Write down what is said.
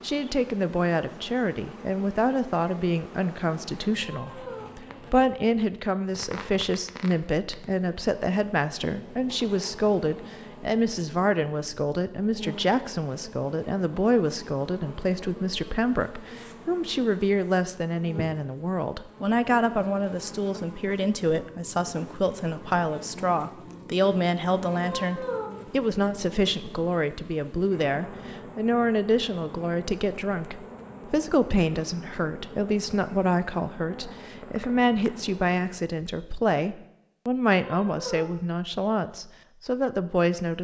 She had taken the boy out of charity, and without a thought of being unconstitutional. But in had come this officious limpet, and upset the headmaster, and she was scolded, and Mrs. Varden was scolded, and Mr. Jackson was scolded, and the boy was scolded, and placed with Mr. Pembroke, whom she revered less than any man in the world. When I got up on one of the stools and peered into it, I saw some quilts and a pile of straw. The old man held the lantern. It was not sufficient glory to be a blue there, nor an additional glory to get drunk. Physical pain doesn't hurt, at least not what I call hurt. If a man hits you by accident or play, one might almost say with nonchalance, so that the boys noticed